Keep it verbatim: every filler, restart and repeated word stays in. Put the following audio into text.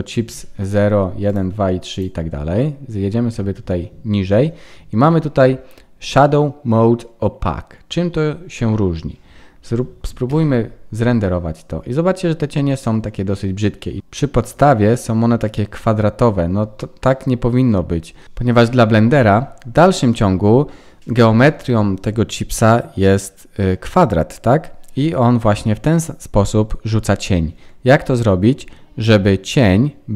chips zero, jeden, dwa i trzy i tak dalej. Zjedziemy sobie tutaj niżej i mamy tutaj Shadow Mode Opaque. Czym to się różni? Spróbujmy zrenderować to i zobaczcie, że te cienie są takie dosyć brzydkie i przy podstawie są one takie kwadratowe. No to tak nie powinno być, ponieważ dla Blendera w dalszym ciągu geometrią tego chipsa jest y, kwadrat, tak? I on właśnie w ten sposób rzuca cień. Jak to zrobić, żeby cień